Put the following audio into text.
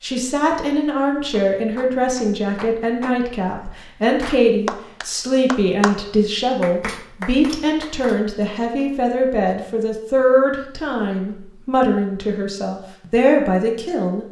She sat in an armchair in her dressing jacket and nightcap, and Katy, sleepy and disheveled, beat and turned the heavy feather bed for the 3rd time, muttering to herself. There by the kiln